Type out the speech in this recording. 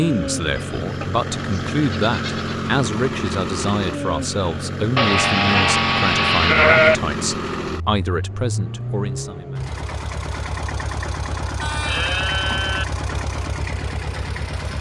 remains, therefore, but to conclude that, as riches are desired for ourselves only as the means of gratifying our appetites, either at present or in some